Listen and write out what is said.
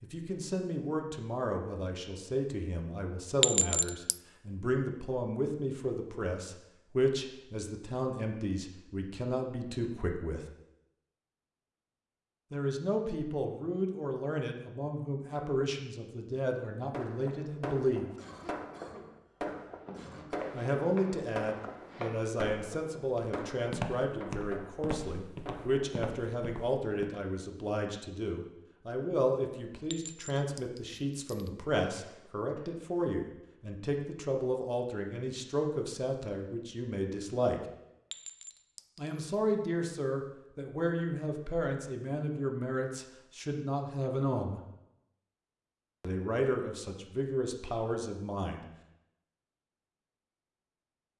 If you can send me word tomorrow what I shall say to him, I will settle matters and bring the poem with me for the press, which, as the town empties, we cannot be too quick with. There is no people, rude or learned, among whom apparitions of the dead are not related and believed. I have only to add that as I am sensible I have transcribed it very coarsely, which, after having altered it, I was obliged to do, I will, if you please to transmit the sheets from the press, correct it for you, and take the trouble of altering any stroke of satire which you may dislike. I am sorry, dear sir, that where you have parents, a man of your merits should not have an home. A writer of such vigorous powers of mind,